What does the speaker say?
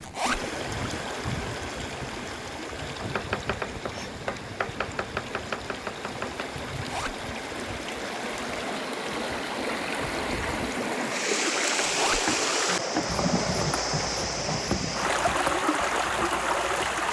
(no speech)